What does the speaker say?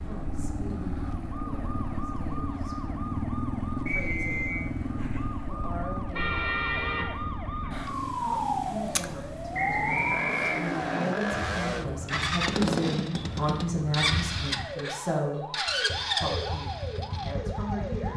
Onto some natural skin. They're so healthy. And it's from right here.